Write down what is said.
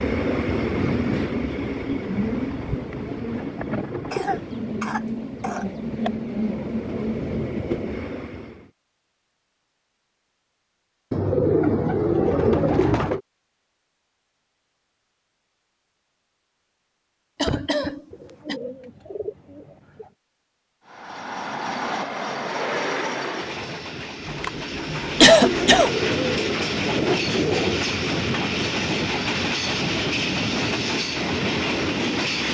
(no speech)